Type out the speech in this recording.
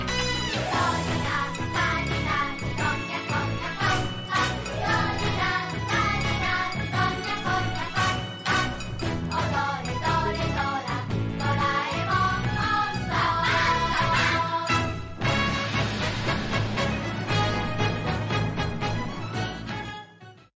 (no speech)